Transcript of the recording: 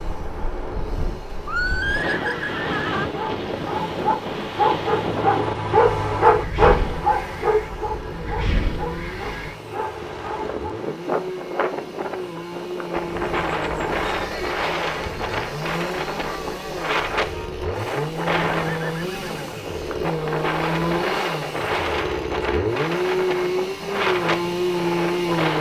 (no speech)